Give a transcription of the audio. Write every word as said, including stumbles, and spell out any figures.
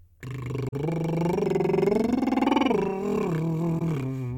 (no speech)